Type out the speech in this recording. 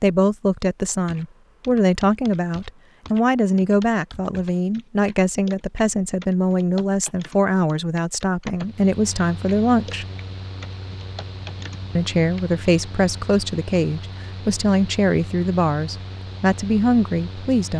They both looked at the sun. What are they talking about? And why doesn't he go back, thought Levine, not guessing that the peasants had been mowing no less than 4 hours without stopping, and it was time for their lunch. In a chair, with her face pressed close to the cage, was telling Cherry through the bars, "Not to be hungry, please don't."